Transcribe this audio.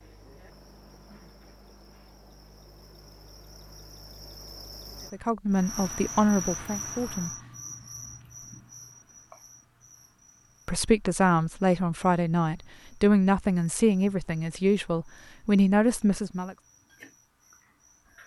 The cognomen of the Honourable Frank Horton. Prospector's Arms late on Friday night, doing nothing and seeing everything as usual, when he noticed Mrs. Mullock's